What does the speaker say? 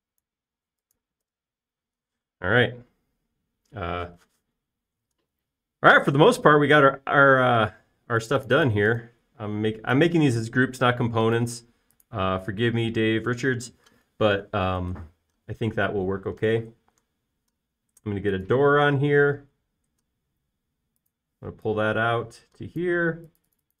All right. All right, for the most part, we got our stuff done here. I'm making these as groups, not components. Forgive me, Dave Richards, but I think that will work okay. I'm going to get a door on here. I'm going to pull that out to here.